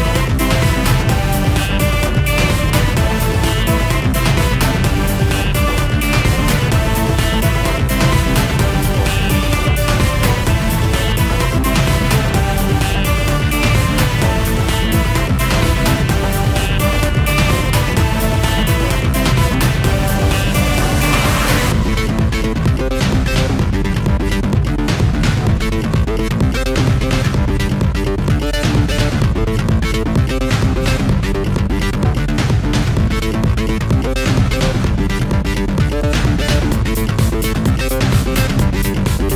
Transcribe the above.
(no speech)